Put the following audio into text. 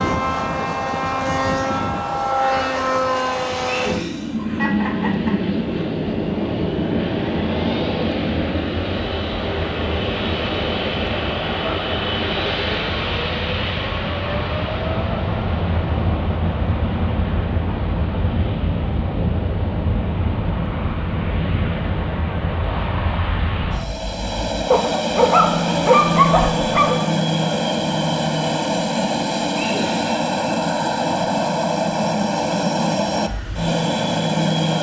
(no speech)